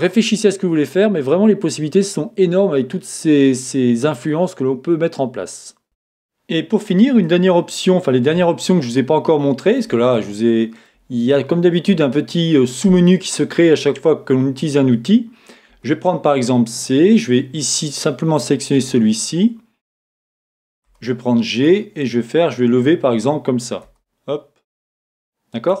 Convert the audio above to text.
Réfléchissez à ce que vous voulez faire, mais vraiment les possibilités sont énormes avec toutes ces influences que l'on peut mettre en place. Et pour finir, une dernière option, enfin les dernières options que je ne vous ai pas encore montrées, parce que là, il y a comme d'habitude un petit sous-menu qui se crée à chaque fois que l'on utilise un outil. Je vais prendre par exemple C, je vais ici simplement sélectionner celui-ci. Je vais prendre G et je vais lever par exemple comme ça. Hop. D'accord ?